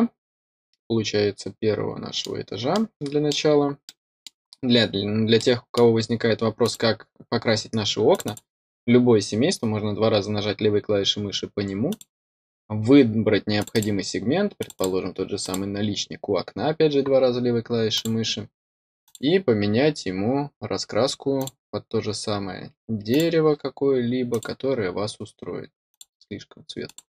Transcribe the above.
получается, первого нашего этажа для начала. Для тех, у кого возникает вопрос, как покрасить наши окна, любое семейство, можно 2 раза нажать левой клавишей мыши по нему, выбрать необходимый сегмент, предположим, тот же самый наличник у окна, опять же 2 раза левой клавишей мыши, и поменять ему раскраску под то же самое дерево какое-либо, которое вас устроит. Слишком цвет